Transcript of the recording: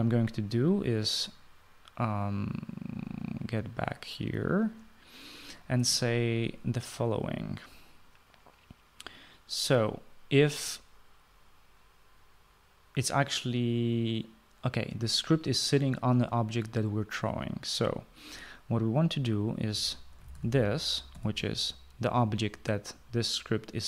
I'm going to do is get back here and say the following. So if it's actually, okay, the script is sitting on the object that we're drawing. So what we want to do is this, which is the object that this script is